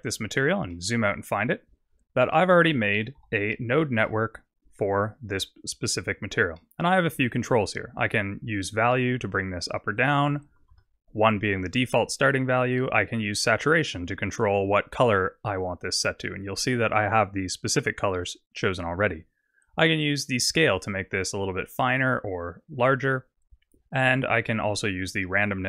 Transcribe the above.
this material and zoom out and find it, that I've already made a node network for this specific material. And I have a few controls here. I can use value to bring this up or down, 1 being the default starting value. I can use saturation to control what color I want this set to, and you'll see that I have the specific colors chosen already. I can use the scale to make this a little bit finer or larger, and I can also use the randomness